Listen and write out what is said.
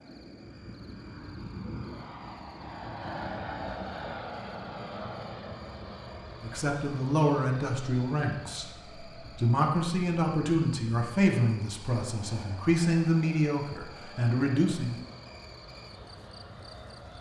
Except in the lower industrial ranks. Democracy and opportunity are favoring this process of increasing the mediocre and reducing